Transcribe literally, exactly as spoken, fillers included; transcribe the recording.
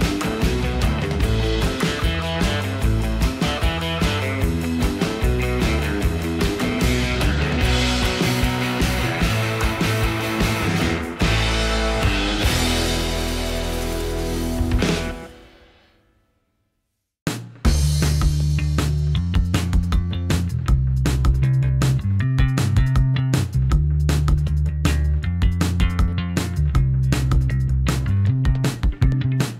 (no speech)